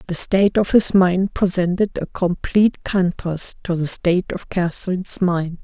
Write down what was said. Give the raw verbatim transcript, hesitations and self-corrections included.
The state of his mind presented a complete contrast to the state of Catherine's mind.